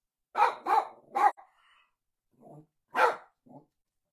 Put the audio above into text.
(no speech)